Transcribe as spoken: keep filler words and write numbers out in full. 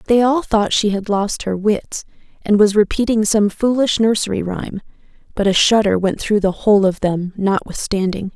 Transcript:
They all thought she had lost her wits and was repeating some foolish nursery rhyme, but a shudder went through the whole of them, notwithstanding.